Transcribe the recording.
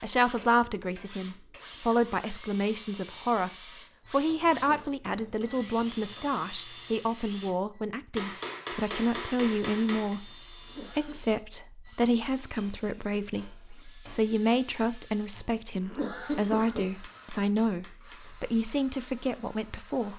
A shout of laughter greeted him, followed by exclamations of horror, for he had artfully added the little blonde moustache he often wore when acting. But I cannot tell you any more, except that he has come through it bravely, so you may trust and respect him as I do, as I know. But you seem to forget what went before.